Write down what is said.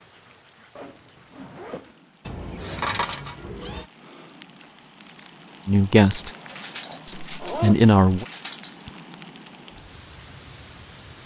New guest. And in our